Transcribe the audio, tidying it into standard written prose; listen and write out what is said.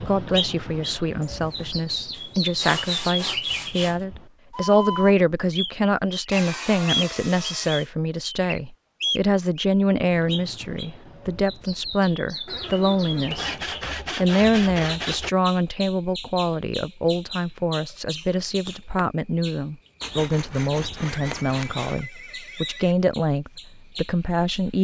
God bless you for your sweet unselfishness, and your sacrifice, he added, is all the greater because you cannot understand the thing that makes it necessary for me to stay. It has the genuine air and mystery, the depth and splendor, the loneliness, and there, the strong, untamable quality of old-time forests as Bittacy of the department knew them, rolled into the most intense melancholy, which gained at length the compassion